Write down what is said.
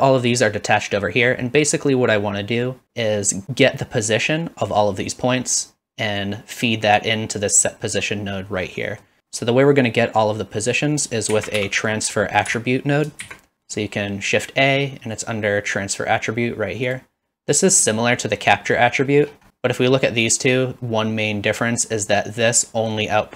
all of these are detached over here. And basically what I want to do is get the position of all of these points and feed that into this set position node right here. So the way we're going to get all of the positions is with a transfer attribute node. So you can shift A and it's under transfer attribute right here. This is similar to the capture attribute, but if we look at these two, one main difference is that this only outputs